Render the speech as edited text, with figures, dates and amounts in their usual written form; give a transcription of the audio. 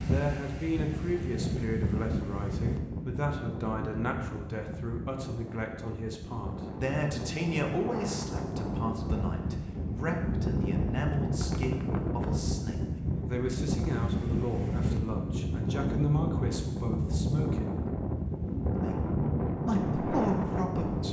There had been a previous period of letter writing, but that had died a natural death through utter neglect on his part. There Titania always slept a part of the night, wrapped in the enamelled skin of a snake. They were sitting out on the lawn after lunch, and Jack and the Marquis were both smoking. My poor Robert,